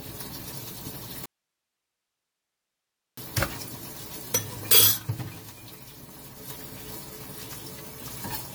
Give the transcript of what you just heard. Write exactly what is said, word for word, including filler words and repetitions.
(no speech)